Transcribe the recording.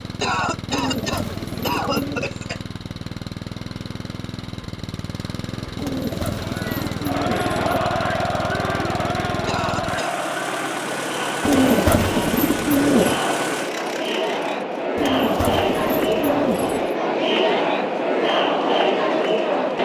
(no speech)